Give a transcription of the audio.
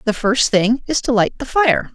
The first thing is to light the fire.